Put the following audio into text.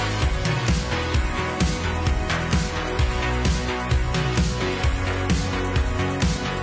(no speech)